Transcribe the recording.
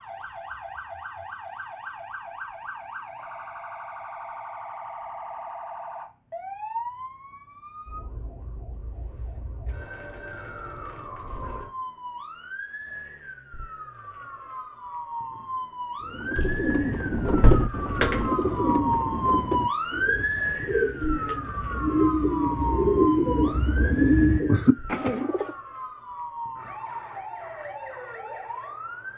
(no speech)